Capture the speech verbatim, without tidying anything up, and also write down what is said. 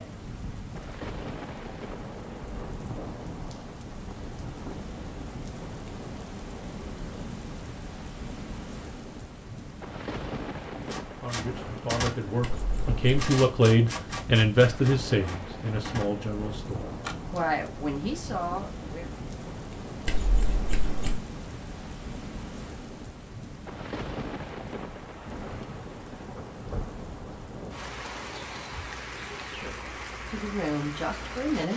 Aldrich thought I could work. He came to Laclede and invested his savings in a small general store. Why, when he saw where to the room just for a minute.